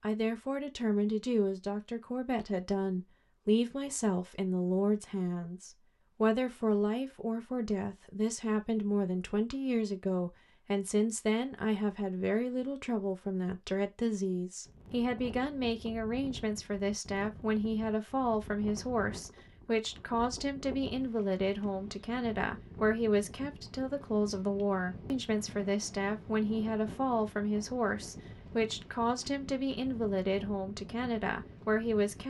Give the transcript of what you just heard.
I therefore determined to do as Dr. Corbett had done, leave myself in the Lord's hands. Whether for life or for death, this happened more than 20 years ago, and since then I have had very little trouble from that dread disease. He had begun making arrangements for this step when he had a fall from his horse, which caused him to be invalided home to Canada, where he was kept till the close of the war. Arrangements for this step when he had a fall from his horse, which caused him to be invalided home to Canada, where he was kept